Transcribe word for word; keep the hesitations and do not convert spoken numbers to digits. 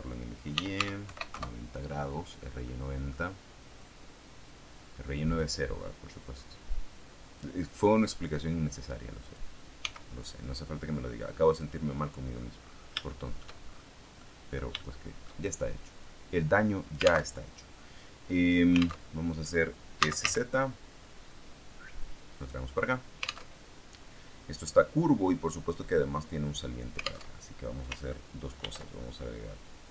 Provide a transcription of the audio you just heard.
en M T Y, noventa grados, R Y noventa, R Y nueve cero, ¿verdad? Por supuesto. Fue una explicación innecesaria, lo sé. Lo sé, no hace falta que me lo diga. Acabo de sentirme mal conmigo mismo, por tonto. Pero pues que ya está hecho. El daño ya está hecho. Eh, vamos a hacer S Z. Lo traemos para acá. Esto está curvo y por supuesto que además tiene un saliente para acá. Así que vamos a hacer dos cosas. Vamos a agregar